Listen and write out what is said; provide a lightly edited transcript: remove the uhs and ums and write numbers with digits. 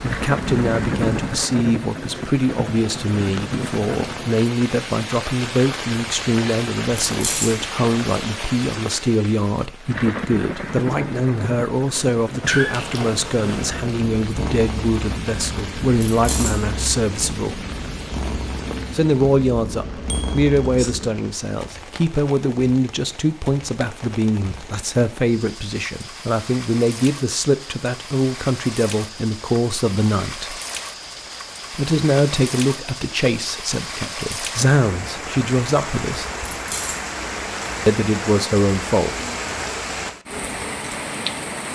The captain now began to perceive what was pretty obvious to me before, namely that by dropping the boat from the extreme end of the vessel, where it hung like the key on the steel yard, he did good. The lightening her also of the 2 aftermost guns hanging over the dead wood of the vessel were in like manner serviceable. Send the royal yards up, clear away the studding sails, keep her with the wind just 2 points abaft the beam. That's her favourite position, and I think we may give the slip to that old country devil in the course of the night. Let us now take a look at the chase, said the captain. Zounds, she draws up with us. Said that it was her own fault.